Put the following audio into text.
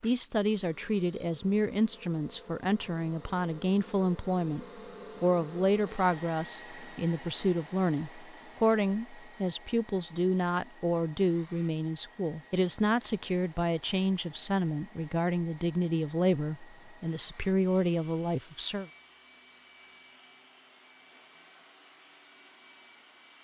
These studies are treated as mere instruments for entering upon a gainful employment or of later progress in the pursuit of learning, according as pupils do not or do remain in school. It is not secured by a change of sentiment regarding the dignity of labor and the superiority of a life of service.